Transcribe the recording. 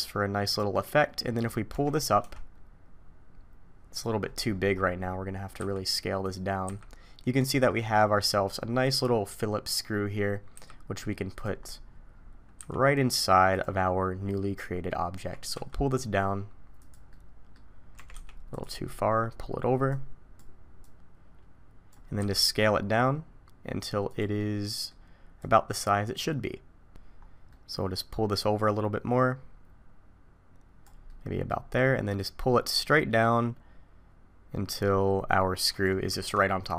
for a nice little effect. And then if we pull this up, it's a little bit too big right now. We're going to have to really scale this down. You can see that we have ourselves a nice little Phillips screw here, which we can put right inside of our newly created object. So we'll pull this down a little too far, pull it over, and then just scale it down until it is about the size it should be. So we'll just pull this over a little bit more, maybe about there, and then just pull it straight down until our screw is just right on top